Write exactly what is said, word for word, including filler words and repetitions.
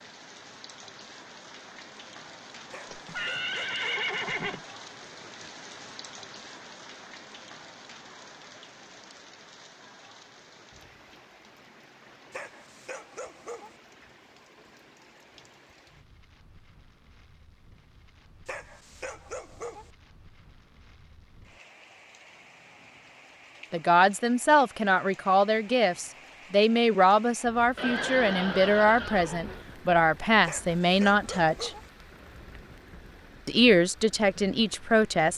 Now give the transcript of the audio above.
The gods themselves cannot recall their gifts. They may rob us of our future and embitter our present, but our past they may not touch. The ears detect in each protest